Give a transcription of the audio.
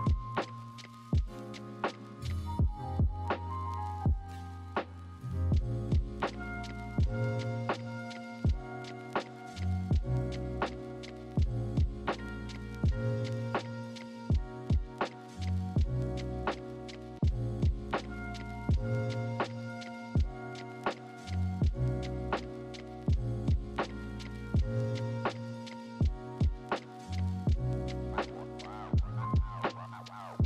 (no speech)